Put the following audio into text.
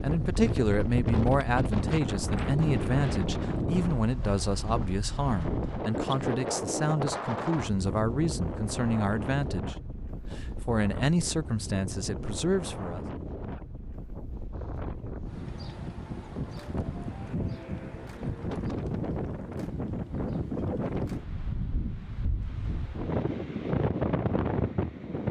and in particular it may be more advantageous than any advantage even when it does us obvious harm, and contradicts the soundest conclusions of our reason concerning our advantage. For in any circumstances it preserves for us